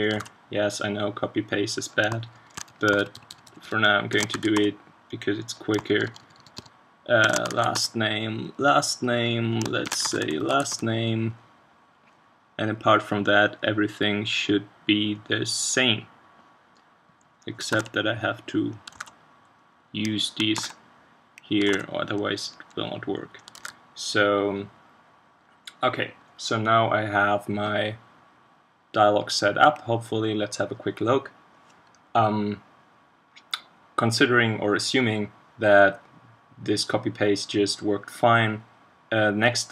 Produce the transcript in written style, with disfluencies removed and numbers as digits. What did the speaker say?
here. Yes, I know copy paste is bad, but for now I'm going to do it because it's quicker. Last name, let's say last name, and apart from that everything should be the same, except that I have to use these here, otherwise it will not work. So okay, so now I have my dialog set up. Hopefully, let's have a quick look. Considering or assuming that this copy paste just worked fine, next